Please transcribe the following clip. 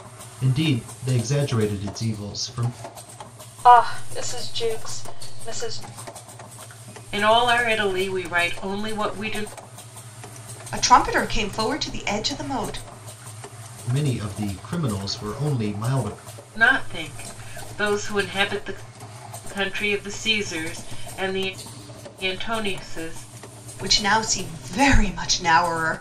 Indeed, they exaggerated its evils. Mrs. Jukes, Mrs. In all our Italy, we write only what we do. A trumpeter came forward to the edge of the moat. Many of the criminals were only milder. Not think. Those who inhabit the country of the Caesars and the Antoniuses, which now seem very much narrower.